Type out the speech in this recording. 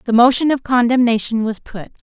The motion of condemnation was put.